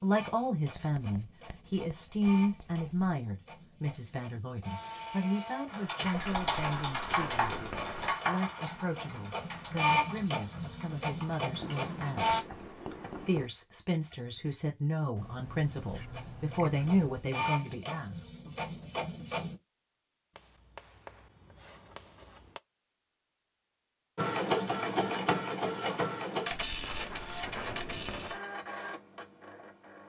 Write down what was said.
Like all his family, he esteemed and admired Mrs. van der Luyden, but he found her gentle, bending sweetness less approachable than the grimness of some of his mother's old aunts, fierce spinsters who said no on principle before they knew what they were going to be asked.